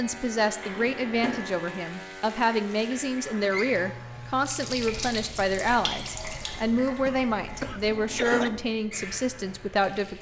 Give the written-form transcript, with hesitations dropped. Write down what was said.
possessed the great advantage over him of having magazines in their rear constantly replenished by their allies, and move where they might, they were sure of obtaining subsistence without difficulty.